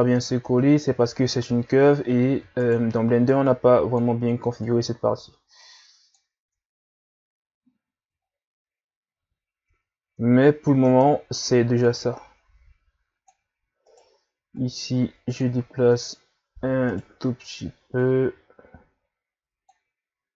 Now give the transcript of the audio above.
bien se coller, c'est parce que c'est une curve et dans Blender on n'a pas vraiment bien configuré cette partie. Mais pour le moment c'est déjà ça. Ici je déplace un tout petit peu.